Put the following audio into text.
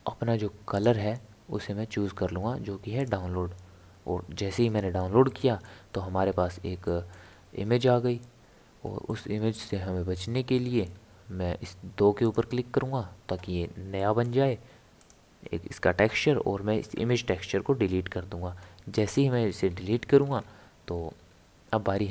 अपना जो कलर है उसे मैं चूज़ कर लूँगा, जो कि है डाउनलोड। और जैसे ही मैंने डाउनलोड किया तो हमारे पास एक इमेज आ गई, और उस इमेज से हमें बचने के लिए मैं इस 2 के ऊपर क्लिक करूँगा ताकि ये नया बन जाए एक इसका टेक्सचर, और मैं इस इमेज टेक्सचर को डिलीट कर दूँगा। जैसे ही मैं इसे डिलीट करूँगा तो अब बारी